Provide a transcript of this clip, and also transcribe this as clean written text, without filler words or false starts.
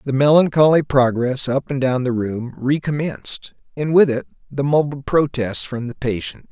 The melancholy progress up and down the room recommenced, and with it the mumbled protests from the patient.